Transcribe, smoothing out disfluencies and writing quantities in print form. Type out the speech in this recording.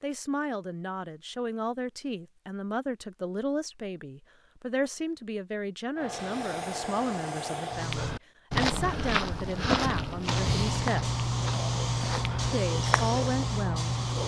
They smiled and nodded, showing all their teeth, and the mother took the littlest baby, for there seemed to be a very generous number of the smaller members of the family, and sat down with it in her lap on the rickety step. Days all went well.